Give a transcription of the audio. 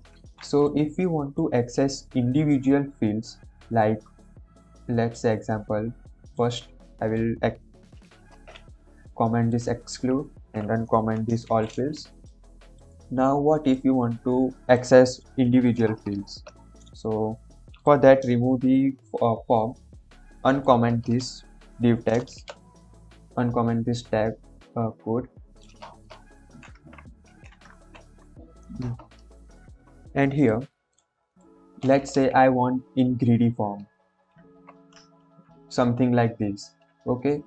So if we want to access individual fields, like let's say example, first I will comment this exclude and then comment this all fields. Now what if you want to access individual fields? So for that, remove the form, uncomment this div tags, uncomment this tag code, and here let's say I want in greedy form, something like this. Okay,